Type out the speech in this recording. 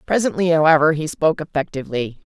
Presently, however, he spoke effectively.